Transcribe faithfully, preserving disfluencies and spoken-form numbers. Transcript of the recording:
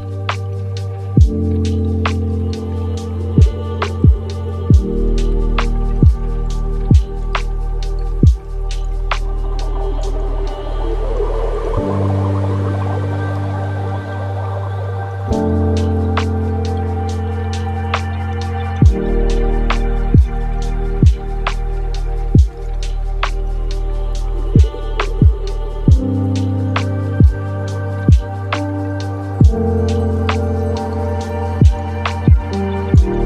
(no speech)